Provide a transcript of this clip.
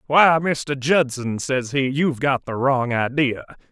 "Why, Mr. Judson," says he, "you've got the wrong idea.